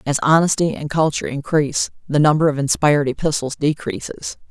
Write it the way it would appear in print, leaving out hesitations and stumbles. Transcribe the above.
As honesty and culture increase, the number of inspired epistles decreases.